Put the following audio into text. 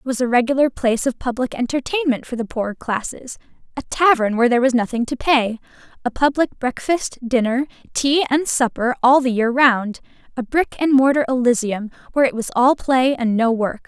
was a regular place of public entertainment for the poorer classes, a tavern where there was nothing to pay, a public breakfast, dinner, tea, and supper all the year round, a brick-and-mortar Elysium where it was all play and no work,